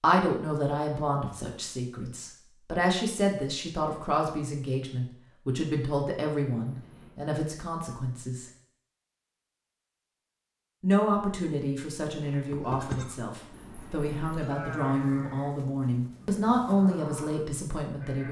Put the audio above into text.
I don't know that I am fond of such secrets." But as she said this, she thought of Crosby's engagement, which had been told to everyone, and of its consequences. No opportunity for such an interview offered itself, though he hung about the drawing-room all the morning. It was not only of his late disappointment that he